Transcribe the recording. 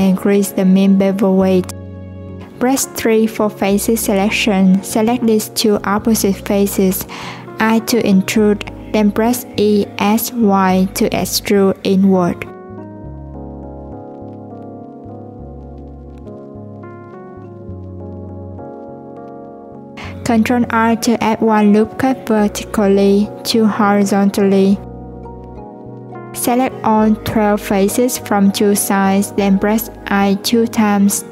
increase the mean bevel weight. Press 3 for faces selection. Select these two opposite faces, I to intrude, then press ESY to extrude inward. Ctrl R to add one loop cut vertically, two horizontally. Select all 12 faces from two sides, then press I 2 times